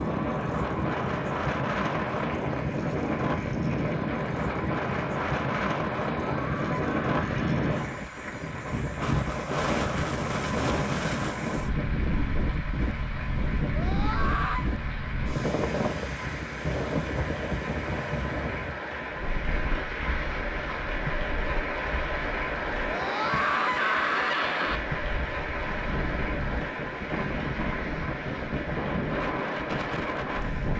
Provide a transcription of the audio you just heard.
(no speech)